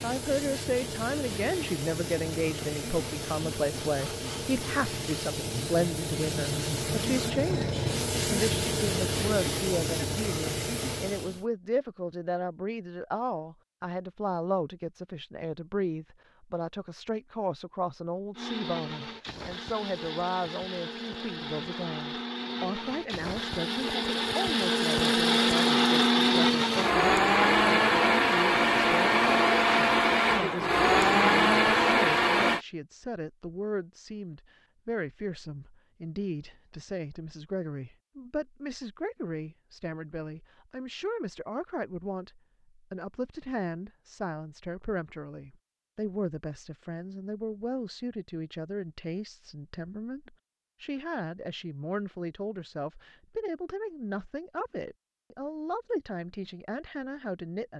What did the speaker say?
I've heard her say time and again she'd never get engaged in any pokey, commonplace way. He'd have to do something splendid to win her. But she's changed. Conditions seem much worse here than at Helium, and it was with difficulty that I breathed at all. I had to fly low to get sufficient air to breathe, but I took a straight course across an old sea bottom, and so had to rise only a few feet above the ground. Arkwright and Alice Dudley had almost she had said it, the word seemed very fearsome, indeed, to say to Mrs. Greggory. "But, Mrs. Greggory," stammered Billy, "I'm sure Mr. Arkwright would want—" An uplifted hand silenced her peremptorily. They were the best of friends, and they were well suited to each other in tastes and temperament. She had, as she mournfully told herself, been able to make nothing of it. A lovely time teaching Aunt Hannah how to knit a